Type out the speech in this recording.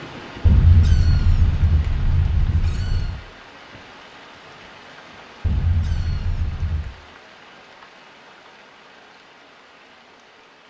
(no speech)